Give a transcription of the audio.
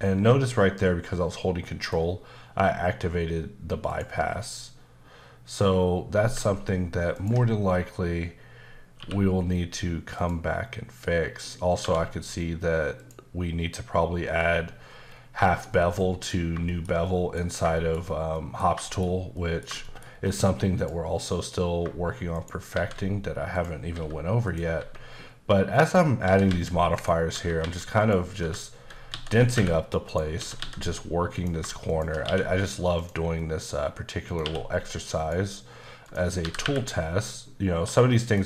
And notice right there, because I was holding control, I activated the bypass. So that's something that more than likely we will need to come back and fix. Also, I could see that we need to probably add half bevel to new bevel inside of Hops Tool, which is something that we're also still working on perfecting that I haven't even went over yet. But as I'm adding these modifiers here, I'm just kind of just densing up the place, just working this corner. I just love doing this particular little exercise as a tool test. You know, some of these things